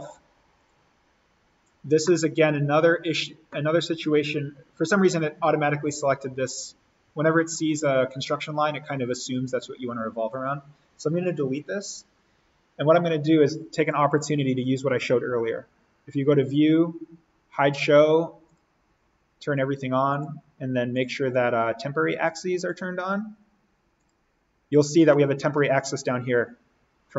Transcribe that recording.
This is again another issue, another situation. For some reason, it automatically selected this. Whenever it sees a construction line, it kind of assumes that's what you want to revolve around. So I'm going to delete this. And what I'm going to do is take an opportunity to use what I showed earlier. If you go to View, Hide Show, turn everything on, and then make sure that temporary axes are turned on, you'll see that we have a temporary axis down here